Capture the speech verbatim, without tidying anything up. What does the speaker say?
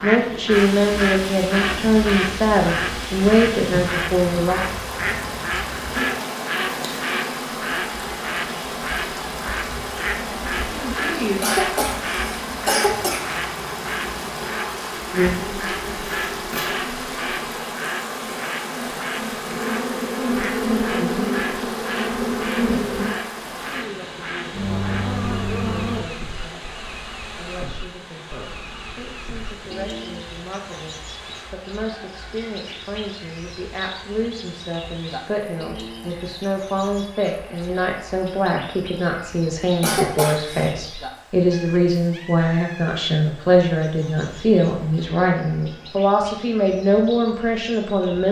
Most Chileans had not turned in the saddle and waved at her before her ride. But the most experienced plainsman would be apt to lose himself in his foothills, with the snow falling thick and the night so black he could not see his hands before his face. It is the reason why I have not shown the pleasure I did not feel in his writing me. Philosophy made no more impression upon the